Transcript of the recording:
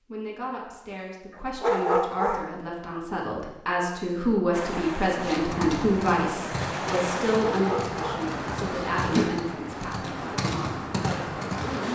When they got upstairs, the question which Arthur had left unsettled, as to who was to be president and who vice, was still under discussion, so that Abby and Ensigns passed on.